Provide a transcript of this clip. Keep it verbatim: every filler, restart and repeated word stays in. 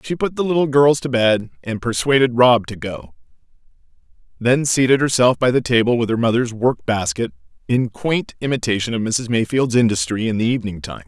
She put the little girls to bed and persuaded Rob to go. Then seated herself by the table with her mother's work basket in quaint imitation of Missus Mayfield's industry in the evening time.